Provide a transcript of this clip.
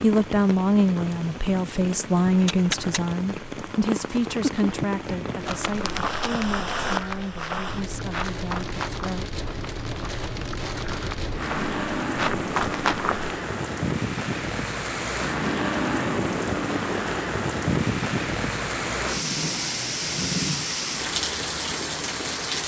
He looked down longingly on the pale face lying against his arm, and his features contracted at the sight of the cruel marks marring the white and stubbly delicate throat.